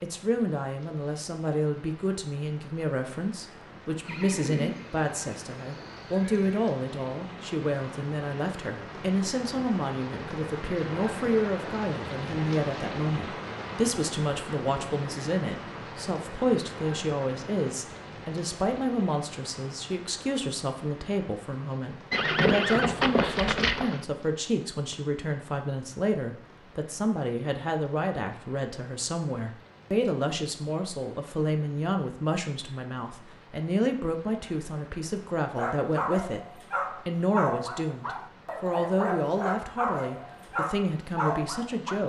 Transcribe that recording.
It's ruined I am unless somebody'll be good to me and give me a reference, which Mrs. Innitt, bad cess to her, won't do at all, she wailed, and then I left her. Innocence on a monument could have appeared no freer of guile than Henrietta at that moment. This was too much for the watchful Mrs. Innitt, self-poised though she always is, and despite my remonstrances, she excused herself from the table for a moment, and I judged from the flushed appearance of her cheeks when she returned 5 minutes later that somebody had had the riot act read to her somewhere. I ate a luscious morsel of filet mignon with mushrooms to my mouth, and nearly broke my tooth on a piece of gravel that went with it. And Nora was doomed, for although we all laughed heartily, the thing had come to be such a joke